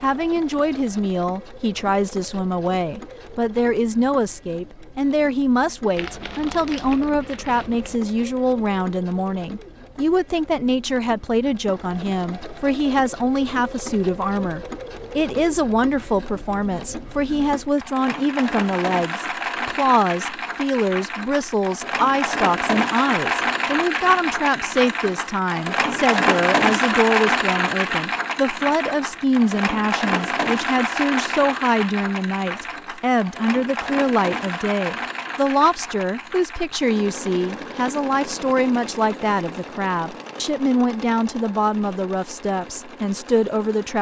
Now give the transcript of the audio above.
Having enjoyed his meal, he tries to swim away, but there is no escape, and there he must wait until the owner of the trap makes his usual round in the morning. You would think that nature had played a joke on him, for he has only half a suit of armor. It is a wonderful performance, for he has withdrawn even from the legs, claws, feelers, bristles, eye stalks, and eyes. "Then we've got him trapped safe this time," said Burr as the door was thrown open. The flood of schemes and passions, which had surged so high during the night, ebbed under the clear light of day. The lobster, whose picture you see, has a life story much like that of the crab. Shipman went down to the bottom of the rough steps and stood over the trap